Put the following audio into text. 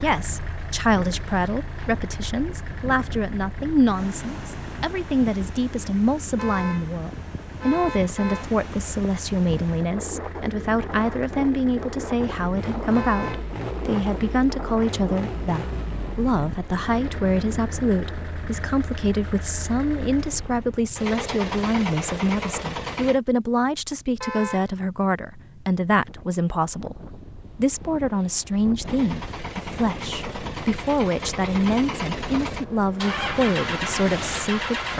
Yes, childish prattle, repetitions, laughter at nothing, nonsense, everything that is deepest and most sublime in the world. And all this and athwart this celestial maidenliness, and without either of them being able to say how it had come about, they had begun to call each other that. Love, at the height where it is absolute, is complicated with some indescribably celestial blindness of modesty. He would have been obliged to speak to Cosette of her garter, and that was impossible. This bordered on a strange thing, the flesh, before which that immense and innocent love recoiled with a sort of sacred